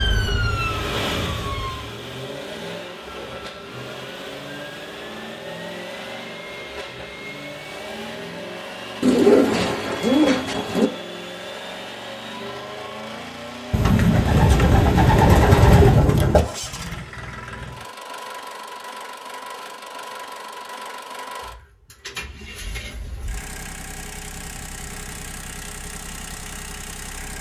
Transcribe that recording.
(no speech)